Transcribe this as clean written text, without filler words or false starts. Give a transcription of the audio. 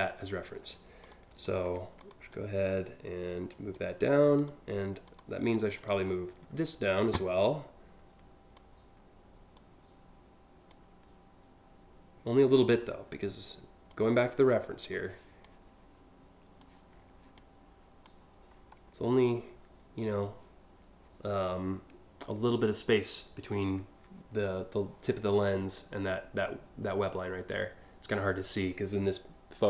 that as reference. So go ahead and move that down, and that means I should probably move this down as well. Only a little bit though, because going back to the reference here, it's only, you know, a little bit of space between the tip of the lens and that web line right there. It's kind of hard to see because in this photo